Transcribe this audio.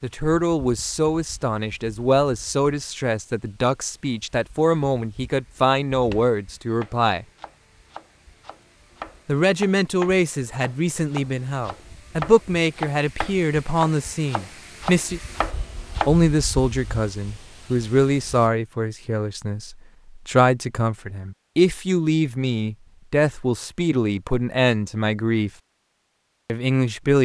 The turtle was so astonished as well as so distressed at the duck's speech that for a moment he could find no words to reply. The regimental races had recently been held. A bookmaker had appeared upon the scene. Only the soldier cousin, who was really sorry for his carelessness, tried to comfort him. "If you leave me, death will speedily put an end to my grief." English Billy